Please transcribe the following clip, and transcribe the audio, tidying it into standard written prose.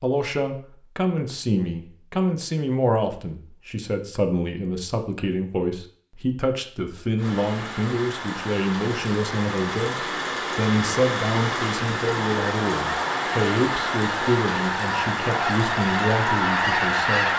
"Alyosha, come and see me more often," she said suddenly in a supplicating voice. He touched the thin, long fingers which lay motionless on her bed. Then he sat down facing her without a word. Her lips were quivering and she kept whispering rapidly to herself,